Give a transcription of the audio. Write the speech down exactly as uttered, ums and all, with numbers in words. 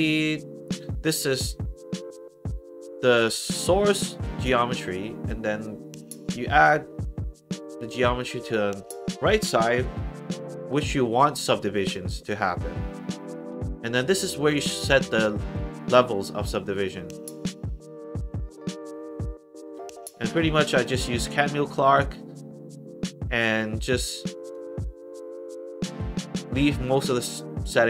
this is the source geometry, and then you add the geometry to the right side, which you want subdivisions to happen. And then this is where you set the levels of subdivision. And pretty much I just use Camille Clark and just leave most of the settings